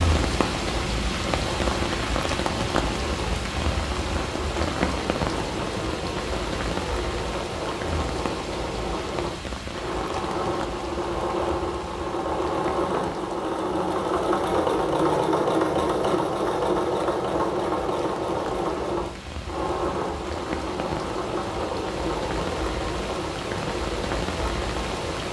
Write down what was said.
(no speech)